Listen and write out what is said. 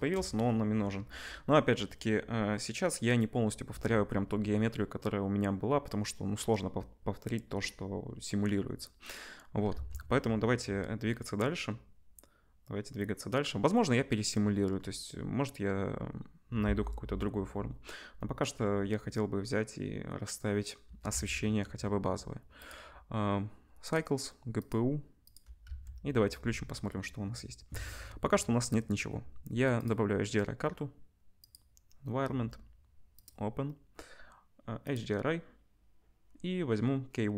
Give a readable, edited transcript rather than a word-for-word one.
появился, но он нам и нужен. Но опять же таки, сейчас я не полностью повторяю прям ту геометрию, которая у меня была, потому что сложно повторить то, что симулируется. Вот, поэтому давайте двигаться дальше. Возможно, я пересимулирую, то есть, может, я найду какую-то другую форму. Но пока что я хотел бы взять и расставить освещение хотя бы базовое. Cycles, GPU. И давайте включим, посмотрим, что у нас есть. Пока что у нас нет ничего. Я добавляю HDRI-карту. Environment. Open. HDRI. И возьму K1.